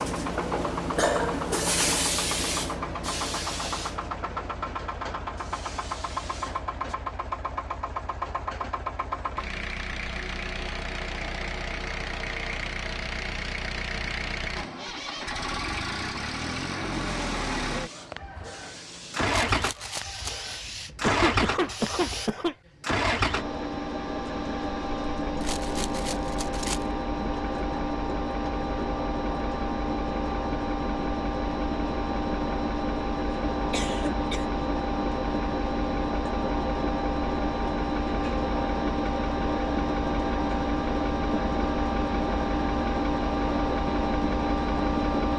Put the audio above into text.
(no speech)